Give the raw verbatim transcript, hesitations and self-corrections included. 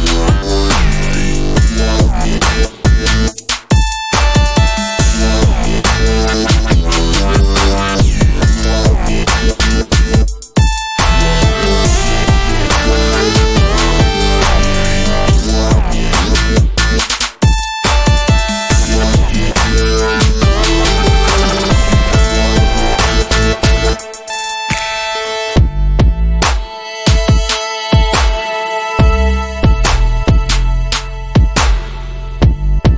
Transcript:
(no speech)